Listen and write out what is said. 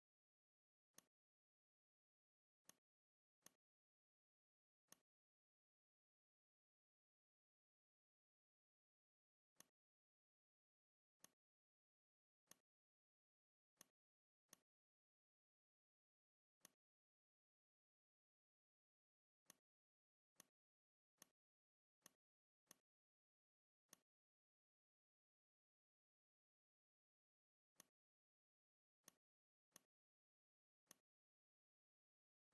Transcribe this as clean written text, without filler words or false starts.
(no speech)